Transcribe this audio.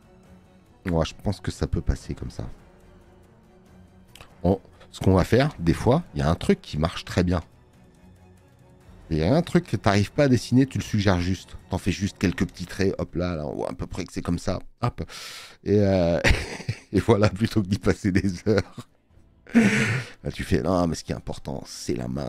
Ouais, je pense que ça peut passer comme ça. Ce qu'on va faire, des fois, il y a un truc qui marche très bien. Il y a un truc que tu n'arrives pas à dessiner, tu le suggères juste. Tu en fais juste quelques petits traits, hop là, on voit à peu près que c'est comme ça. Hop. Et voilà, plutôt que d'y passer des heures. Là, tu fais, non, mais ce qui est important, c'est la main,